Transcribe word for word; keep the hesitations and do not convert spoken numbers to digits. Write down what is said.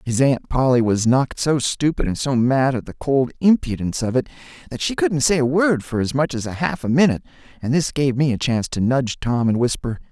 His Aunt Polly was knocked so stupid and so mad at the cold impudence of it that she couldn't say a word for as much as a half a minute, and this gave me a chance to nudge Tom and whisper,